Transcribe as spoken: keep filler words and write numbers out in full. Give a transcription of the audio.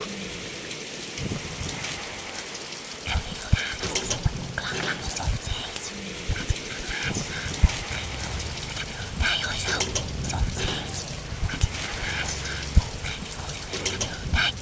(no speech)